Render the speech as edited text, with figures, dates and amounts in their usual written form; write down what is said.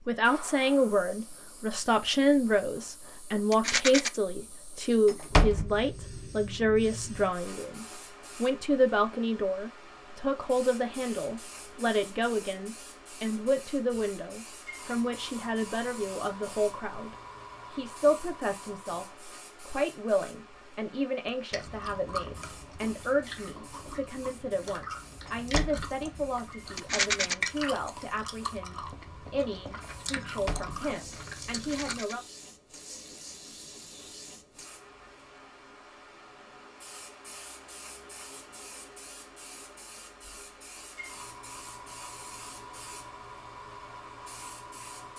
Without saying a word, Rostopchín rose and walked hastily to his light, luxurious drawing room, went to the balcony door, took hold of the handle, let it go again, and went to the window, from which he had a better view of the whole crowd. He still professed himself quite willing and even anxious to have it made, and urged me to commence it at once. I knew the steady philosophy of the man too well to apprehend any scruple from him, and he had no